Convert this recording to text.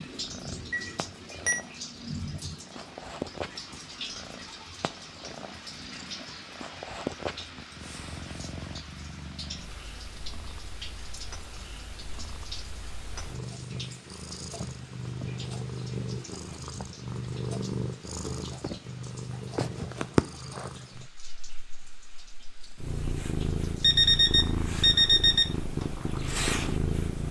(no speech)